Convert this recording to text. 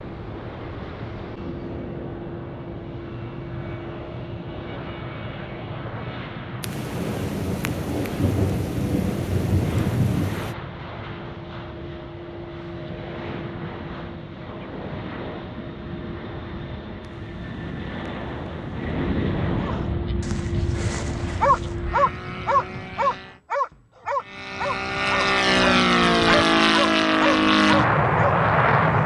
(no speech)